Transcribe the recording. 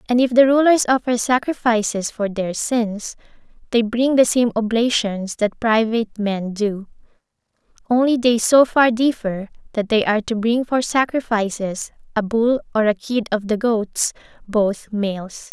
And if the rulers offer sacrifices for their sins, they bring the same oblations that private men do. Only they so far differ that they are to bring for sacrifices a bull or a kid of the goats, both males.